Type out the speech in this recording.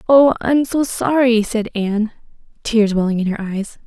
"Oh, I'm so sorry," said Anne, tears welling in her eyes.